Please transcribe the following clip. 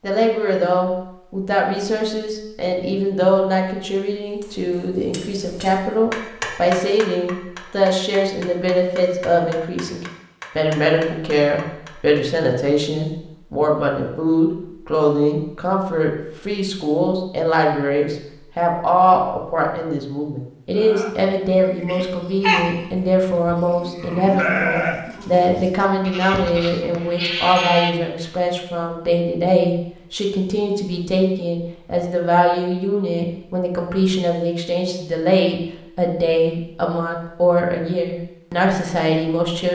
The laborer, though, without resources, and even though not contributing to the increase of capital by saving, thus shares in the benefits of increasing better medical care, better sanitation, more abundant food, clothing, comfort, free schools, and libraries have all a part in this movement. It is evidently most convenient and therefore most inevitable that the common denominator in which all values are expressed from day to day should continue to be taken as the value unit when the completion of the exchange is delayed a day, a month, or a year. In our society, most children